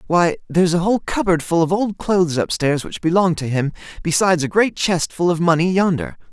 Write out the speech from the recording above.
Why, there's a whole cupboard full of old clothes upstairs which belong to him, besides a great chest full of money yonder.